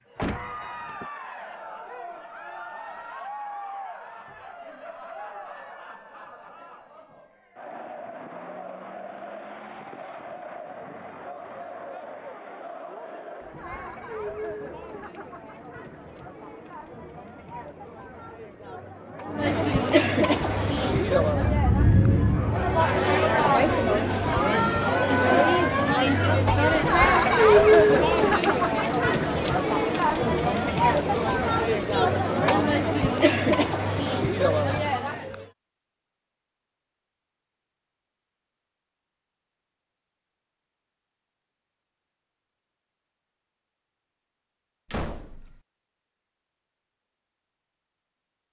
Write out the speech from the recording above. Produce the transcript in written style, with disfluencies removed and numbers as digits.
(no speech)